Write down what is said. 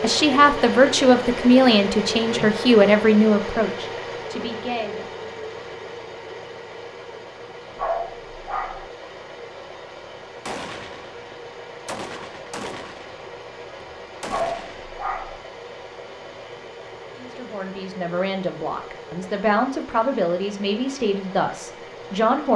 as she hath the virtue of the chameleon to change her hue at every new approach, to be gay. Mr. Hornby's memorandum block. The balance of probabilities may be stated thus. John